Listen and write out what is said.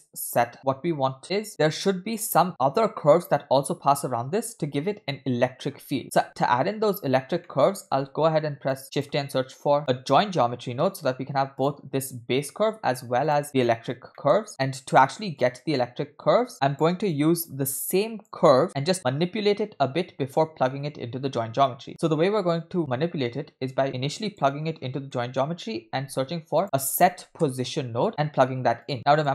set, what we want is there should be some other curves that also pass around this to give it an electric field. So to add in those electric curves, I'll go ahead and press Shift A and search for a join geometry node so that we can have both this base curve as well as the electric curves. And to actually get the electric curves, I'm going to use the same curve and just manipulate it a bit before plugging it into the join geometry. So the way we're going to manipulate it is by initially plugging it into the join geometry and searching for a set position node and plugging that in. Now remember,